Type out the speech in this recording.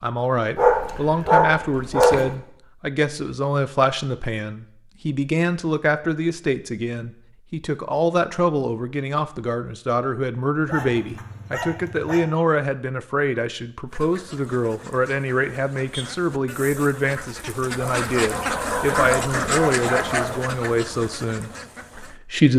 I'm all right. A long time afterwards, he said, I guess it was only a flash in the pan. He began to look after the estates again. He took all that trouble over getting off the gardener's daughter who had murdered her baby. I took it that Leonora had been afraid I should propose to the girl, or at any rate have made considerably greater advances to her than I did, if I had known earlier that she was going away so soon. She